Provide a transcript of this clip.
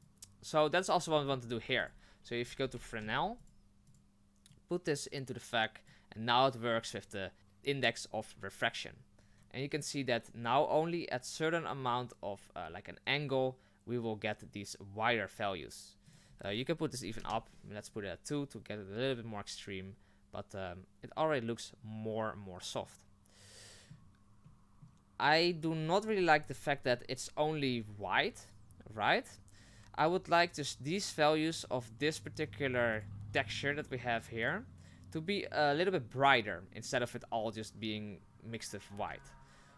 So that's also what we want to do here. So if you go to Fresnel, put this into the FAC, and now it works with the index of refraction. And you can see that now only at certain amount of like an angle, we will get these wider values. You can put this even up. Let's put it at 2 to get it a little bit more extreme, but it already looks more soft. I do not really like the fact that it's only white, right? I would like just these values of this particular texture that we have here to be a little bit brighter instead of it all just being mixed with white.